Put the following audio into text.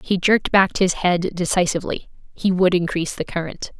He jerked back his head decisively. He would increase the current.